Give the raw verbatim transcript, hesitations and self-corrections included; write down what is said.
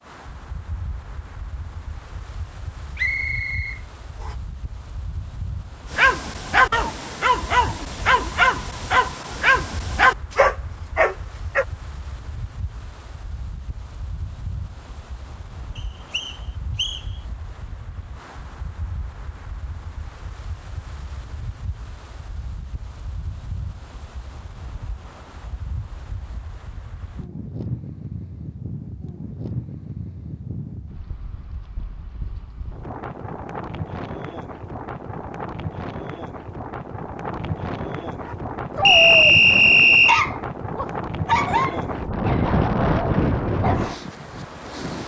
(no speech)